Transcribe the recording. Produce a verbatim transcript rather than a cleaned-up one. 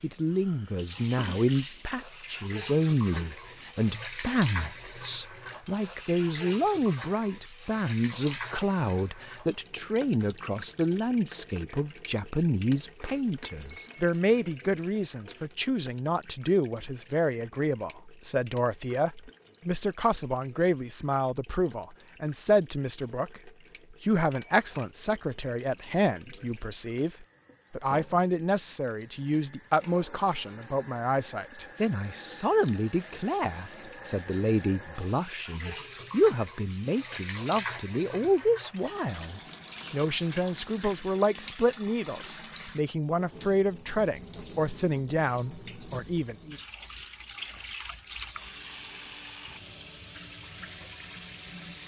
It lingers now in patches only, and bands, like those long bright bands of cloud that train across the landscape of Japanese painters. There may be good reasons for choosing not to do what is very agreeable, said Dorothea. Mister Casaubon gravely smiled approval, and said to Mister Brooke, "You have an excellent secretary at hand, you perceive, but I find it necessary to use the utmost caution about my eyesight." "Then I solemnly declare," said the lady, blushing, "you have been making love to me all this while." Notions and scruples were like split needles, making one afraid of treading, or sitting down, or even eating.